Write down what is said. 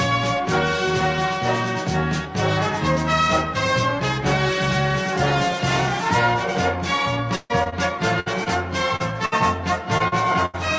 (no speech)